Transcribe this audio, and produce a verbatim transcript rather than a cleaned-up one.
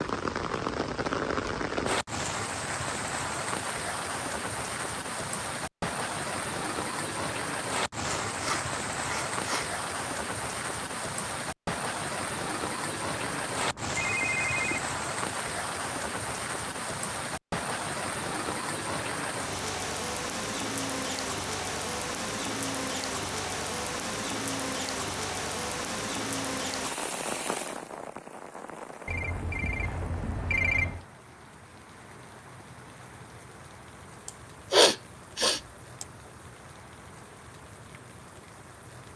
(no speech)